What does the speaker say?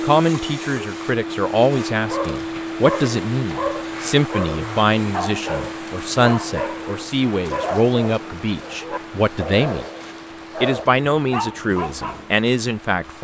Common teachers or critics are always asking, what does it mean? Symphony, a fine musician, or sunset, or sea waves rolling up the beach. What do they mean? It is by no means a truism, and is in fact